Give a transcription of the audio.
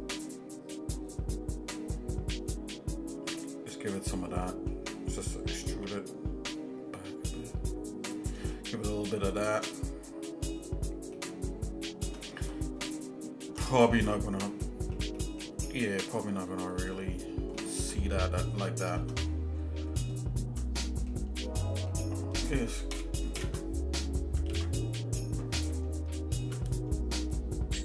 Just give it some of that. Just extrude it back a bit. Give it a little bit of that. Probably not gonna really see that like that. Yes.